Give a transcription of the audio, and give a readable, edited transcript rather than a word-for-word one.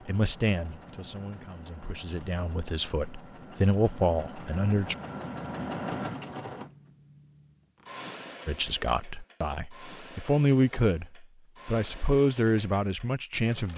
It must stand till someone comes and pushes it down with his foot. Then it will fall, and under its Rich as God. Die. If only we could. But I suppose there is about as much chance of